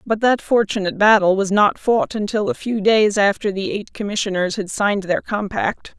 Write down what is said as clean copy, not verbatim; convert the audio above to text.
But that fortunate battle was not fought until a few days after the 8 commissioners had signed their compact.